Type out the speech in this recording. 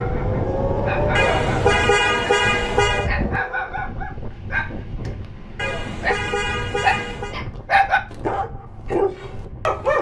(no speech)